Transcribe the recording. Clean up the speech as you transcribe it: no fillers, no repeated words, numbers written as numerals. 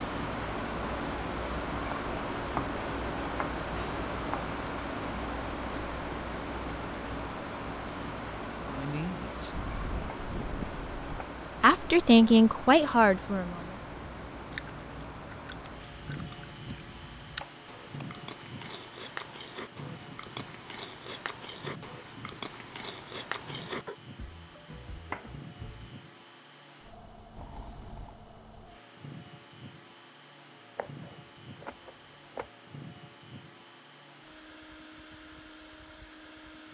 After thinking quite hard for a moment,